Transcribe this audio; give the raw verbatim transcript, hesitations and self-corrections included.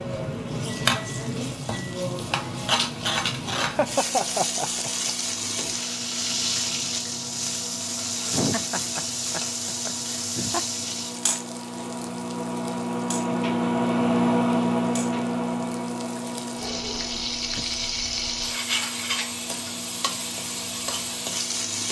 (no speech)